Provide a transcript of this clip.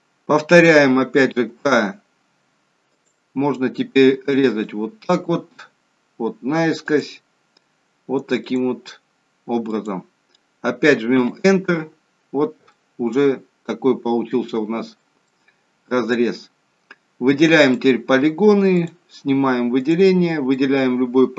Повторяем опять же К. Можно теперь резать вот так вот, вот наискось, вот таким вот образом. Опять жмем Enter. Вот уже такой получился у нас разрез. Выделяем теперь полигоны, снимаем выделение, выделяем любой